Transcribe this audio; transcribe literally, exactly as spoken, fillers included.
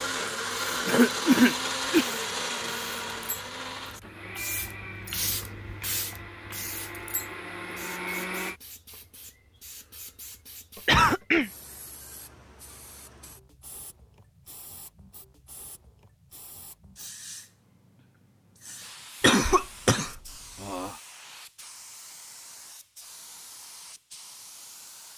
(no speech)